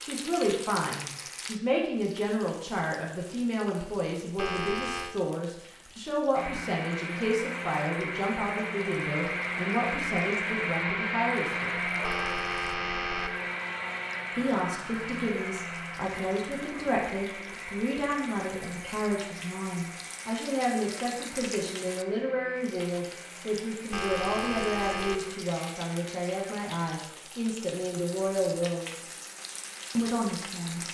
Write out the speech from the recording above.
She's really fine. She's making a general chart of the female employees of one of the biggest stores to show what percentage, in case of fire, would jump out of the window and what percentage would run to the fire escape. He asked 50 guineas. I closed with him directly, threw down money, and the carriage was mine. I should have an accepted position in the literary world which would convert all the other avenues to wealth on which I had my eye instantly into royal wills. With honest hands,